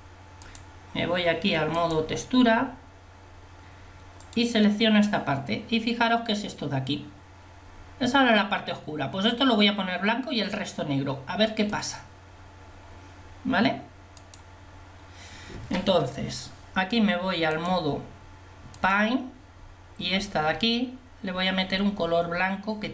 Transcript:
Me voy aquí al modo textura y selecciono esta parte. Y fijaros que es esto de aquí. Es ahora la parte oscura. Pues esto lo voy a poner blanco y el resto negro. A ver qué pasa. ¿Vale? Entonces, aquí me voy al modo Paint y esta de aquí le voy a meter un color blanco que